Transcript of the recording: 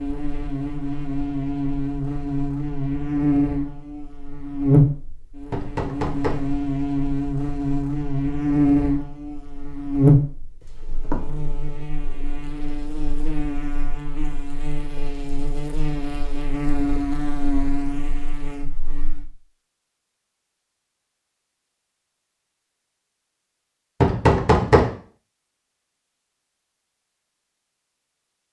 (no speech)